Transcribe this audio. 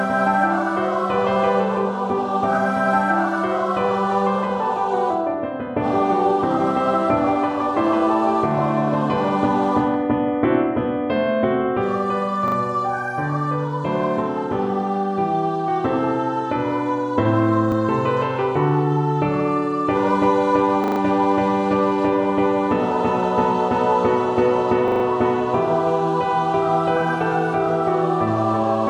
(no speech)